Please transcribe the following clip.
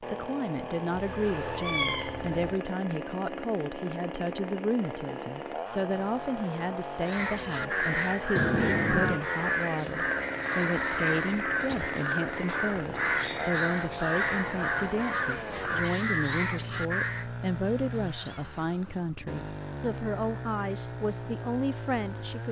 The climate did not agree with James, and every time he caught cold he had touches of rheumatism, so that often he had to stay in the house and have his feet put in hot water. They went skating, dressed in handsome furs. They learned the folk and fancy dances, joined in the winter sports, and voted Russia a fine country. Of her own eyes was the only friend she could